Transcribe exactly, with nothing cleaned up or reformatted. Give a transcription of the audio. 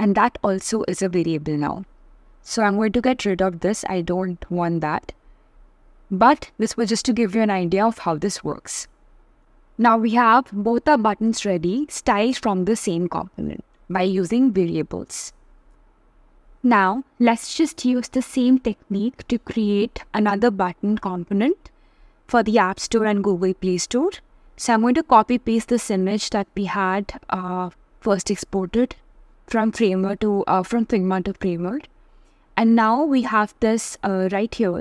And that also is a variable now. So I'm going to get rid of this. I don't want that. But this was just to give you an idea of how this works. Now we have both our buttons ready, styled from the same component by using variables. Now let's just use the same technique to create another button component for the App Store and Google Play Store. So I'm going to copy paste this image that we had uh, first exported from Framer to uh, from Figma to Framer, and now we have this uh, right here.